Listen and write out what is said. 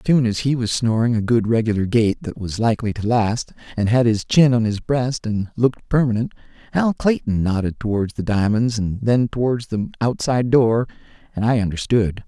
Soon as he was snoring a good regular gait that was likely to last, and had his chin on his breast and looked permanent, Hal Clayton nodded towards the diamonds and then towards the outside door, and I understood.